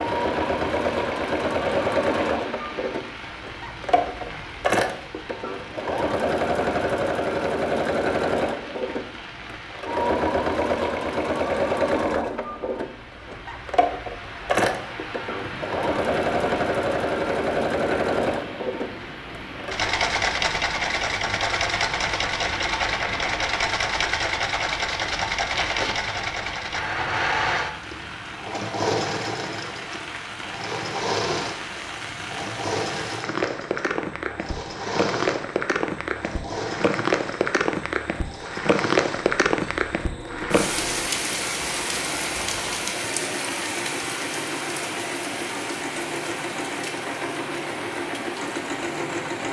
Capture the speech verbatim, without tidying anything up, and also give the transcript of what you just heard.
(no speech)